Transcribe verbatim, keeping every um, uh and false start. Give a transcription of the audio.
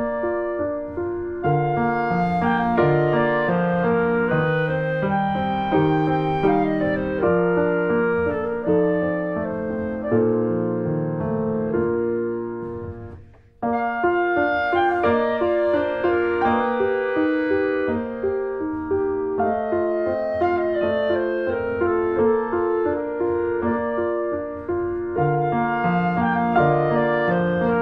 (no speech)